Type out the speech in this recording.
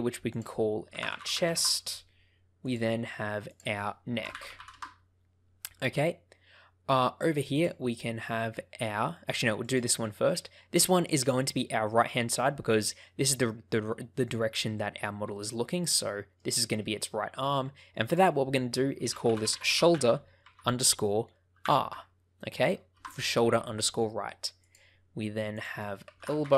which we can call our chest. We then have our neck. Okay, over here we can have our, actually no, we'll do this one first. This one is going to be our right hand side because this is the direction that our model is looking, so this is going to be its right arm, and for that what we're going to do is call this shoulder underscore R, okay, for shoulder underscore right. We then have elbow